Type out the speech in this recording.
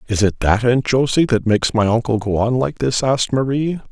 "Is it that, Aunt Josie, that makes my uncle go on like this?" asked Marie.